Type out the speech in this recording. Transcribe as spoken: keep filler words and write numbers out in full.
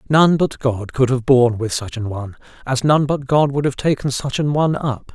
None but God could have borne with such an one, as none but God would have taken such an one up.